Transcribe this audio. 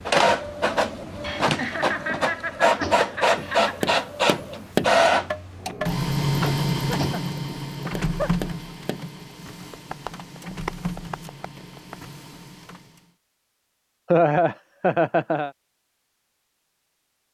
(no speech)